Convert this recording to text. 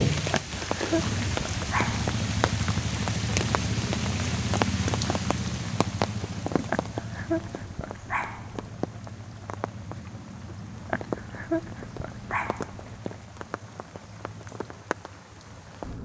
(no speech)